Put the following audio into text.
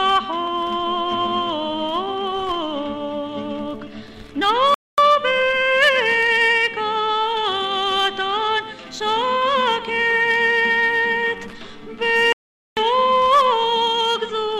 (no speech)